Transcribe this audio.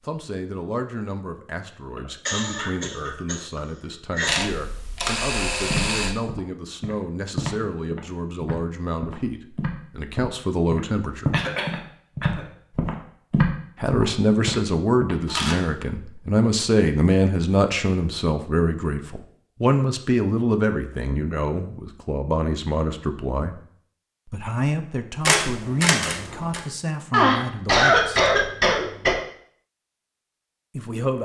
Some say that a larger number of asteroids come between the Earth and the Sun at this time of year, and others that the mere melting of the snow necessarily absorbs a large amount of heat, and accounts for the low temperature. Hatteras never says a word to this American, and I must say the man has not shown himself very grateful. One must be a little of everything, you know, was Clawbonny's modest reply. But high up their tops were green and caught the saffron light of the west. If we hold